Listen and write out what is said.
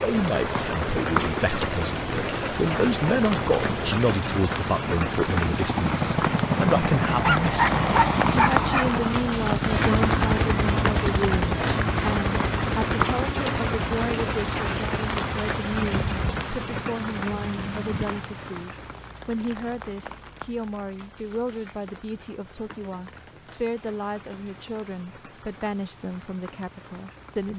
playmates, and Paul will be better present for it. When those men are gone, she nodded towards the butler and footman in the distance, and I can have Miss. Archie in the meanwhile had gone silently out of the room, and, after telling him of the joy with which his daughter had heard the news put before him wine and other delicacies. When he heard this, Kiyomori, bewildered by the beauty of Tokiwa, spared the lives of her children, but banished them from the capital.